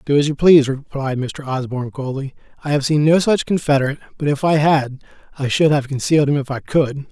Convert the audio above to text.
"Do as you please," replied Mr. Osborne coldly. "I have seen no such Confederate, but if I had, I should have concealed him if I could."